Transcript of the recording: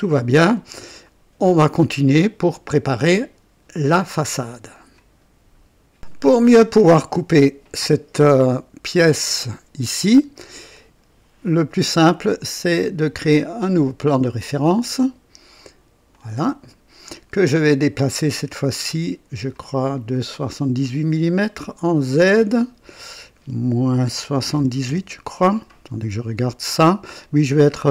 tout va bien. On va continuer pour préparer la façade. Pour mieux pouvoir couper cette pièce ici, le plus simple, c'est de créer un nouveau plan de référence. Voilà. Que je vais déplacer cette fois-ci, je crois, de 78 mm en Z, moins 78, je crois. Attendez que je regarde ça. Oui, je vais être